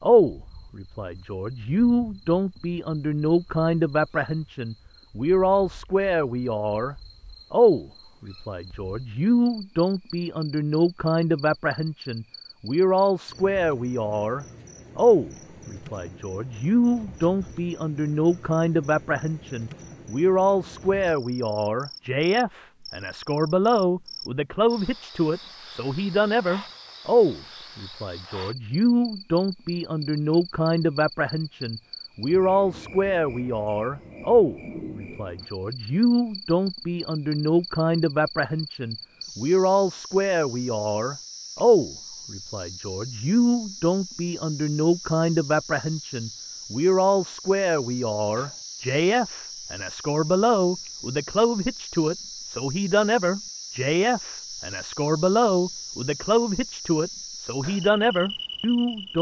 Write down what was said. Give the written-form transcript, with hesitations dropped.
"Oh," replied George, "you don't be under no kind of apprehension. We're all square, we are." "Oh," replied George, "you don't be under no kind of apprehension. We're all square, we are." "Oh," replied George, "you don't be under no kind of apprehension. We're all square, we are. J.F. and a score below, with a clove hitched to it, so he done ever." "Oh," replied George, "you don't be under no kind of apprehension. We're all square, we are." "Oh," replied George, "you don't be under no kind of apprehension. We're all square, we are." "Oh," replied George, "you don't be under no kind of apprehension. We're all square, we are. J.F. and a score below, with a clove hitched to it, so he done ever. J.F. and a score below, with a clove hitched to it, so he done ever. You don't